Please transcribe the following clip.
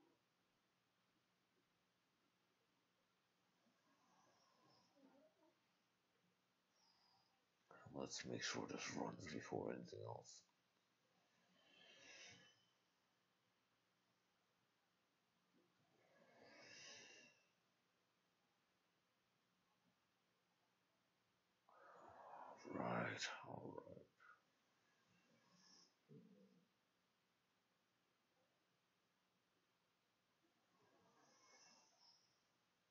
Let's make sure this runs before anything else. All right.